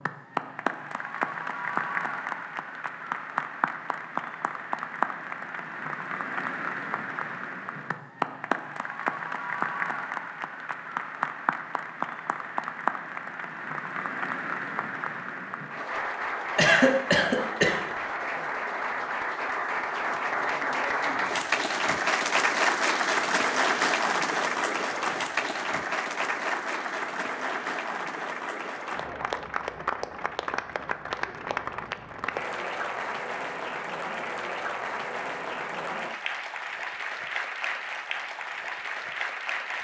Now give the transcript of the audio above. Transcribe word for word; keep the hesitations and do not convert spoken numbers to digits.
(no speech)